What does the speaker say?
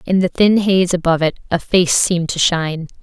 In the thin haze above it, a face seemed to shine.